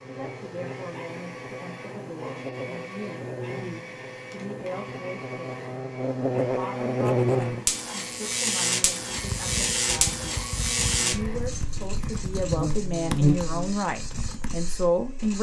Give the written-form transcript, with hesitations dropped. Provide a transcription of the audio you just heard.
You were supposed to be a wealthy man in your own right, and so